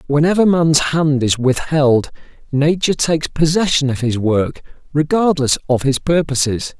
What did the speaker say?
Whenever man's hand is withheld, nature takes possession of his work, regardless of his purposes.